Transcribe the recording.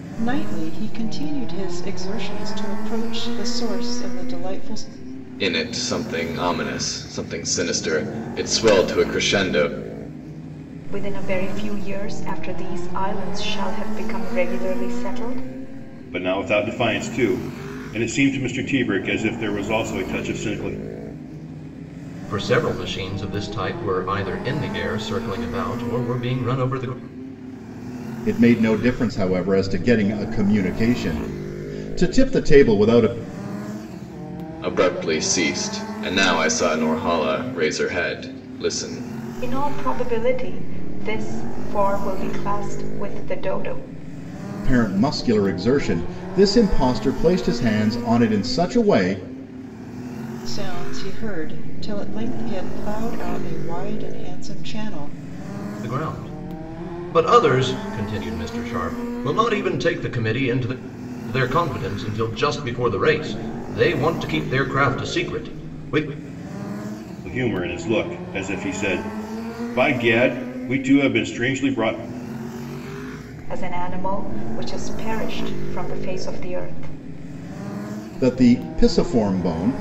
Nightly, he continued his exertions to approach the source of the delightful... In it, something ominous, something sinister. It swelled to a crescendo. Within a very few years after these islands shall have become regularly settled. But now without defiance, too. And it seemed to Mr. Tebrick as if there was also a touch of cynically. For several machines of this type were either in the air circling about or were being run over the... It made no difference, however, as to getting a communication. To tip the table without a... Abruptly ceased, and now I saw Norhala raise her head, listen. In all probability, this form will be classed with the dodo. Apparent muscular exertion, this impostor placed his hands on it in such a way... Sounds he heard, till at length he had plowed out a wide and handsome channel. The ground. But others, continued Mr. Sharp, will not even take the committee into their confidence until just before the race. They want to keep their craft a secret. The humor in his look, as if he said, by gad, we too have been strangely brought... As an animal which has perished from the face of the earth. That the pisiform bone